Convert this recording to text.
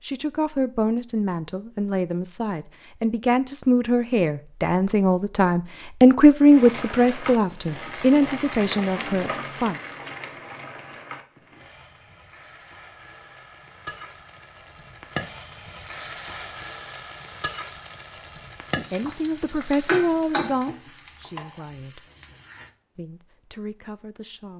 She took off her bonnet and mantle and laid them aside, and began to smooth her hair, dancing all the time, and quivering with suppressed laughter, in anticipation of her fun. "Anything of the professor while I was gone?" she inquired, to recover the shawl.